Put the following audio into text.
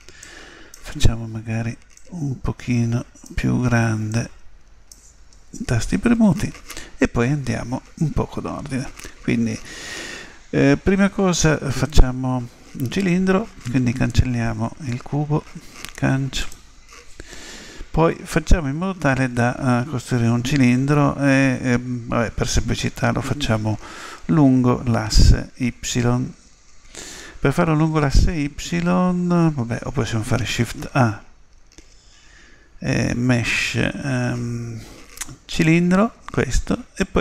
facciamo magari un pochino più grande, tasti premuti, e poi andiamo un poco d'ordine. Quindi prima cosa facciamo un cilindro, quindi cancelliamo il cubo, poi facciamo in modo tale da costruire un cilindro e vabbè, per semplicità lo facciamo lungo l'asse Y. Per farlo lungo l'asse Y, vabbè, o possiamo fare Shift A, mesh cilindro, questo, e poi